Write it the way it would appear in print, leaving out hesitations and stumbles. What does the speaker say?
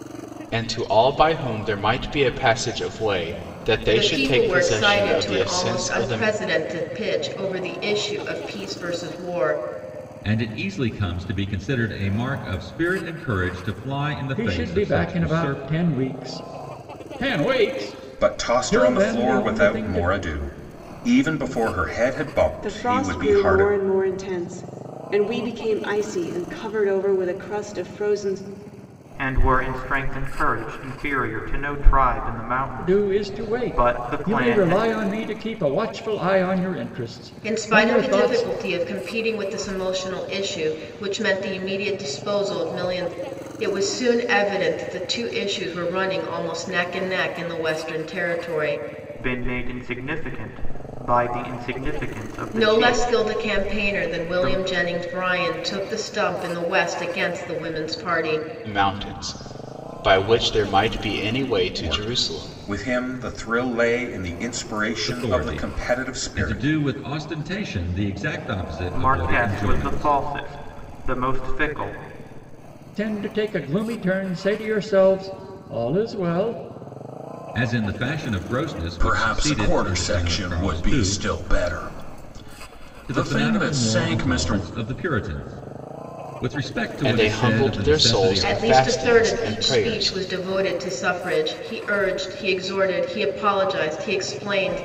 And to all by whom there might be a passage of way, that they should take possession of the ascents of the unprecedented pitch over the issue of peace versus war. And it easily comes to be considered a mark of spirit and courage to fly in the face of such usurpers. He should be back in about 10 weeks. 10 weeks? But tossed her on the floor without more ado. Even before her head had bumped, he would be harder. The frost grew more and more intense, and we became icy and covered over with a crust of frozen... and were in strength and courage inferior to no tribe in the mountains. Do is to wait. But the clan... You may rely on me to keep a watchful eye on your interests. In spite of the difficulty of competing with this emotional issue, which meant the immediate disposal of millions, it was soon evident that the two issues were running almost neck and neck in the Western Territory. Been made insignificant by the insignificance of the No less skilled a campaigner than William Jennings Bryan took the stump in the West against the Women's Party. Mountains, by which there might be any way to Jerusalem. With him, the thrill lay in the inspiration of the competitive spirit. And to do with ostentation, the exact opposite. Marquette was the falsest, the most fickle. Tend to take a gloomy turn, say to yourselves, all is well. As in the fashion of grossness, perhaps a quarter section would be still better. The thing that sank Mr. of the Puritans. With respect to and they humbled their souls at least a third of each speech was devoted to suffrage. He urged, he exhorted, he apologized, he explained.